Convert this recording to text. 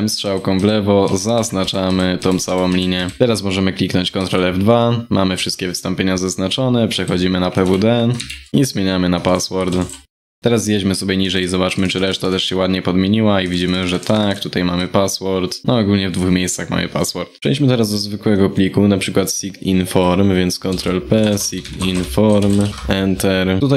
Strzałką w lewo zaznaczamy tą całą linię. Teraz możemy kliknąć Ctrl F2. Mamy wszystkie wystąpienia zaznaczone. Przechodzimy na PWD i zmieniamy na password. Teraz zjedźmy sobie niżej i zobaczmy, czy reszta też się ładnie podmieniła i widzimy, że tak, tutaj mamy password. No ogólnie w 2 miejscach mamy password. Przejdźmy teraz do zwykłego pliku, na przykład siginform, więc Ctrl P, siginform, Enter. Tutaj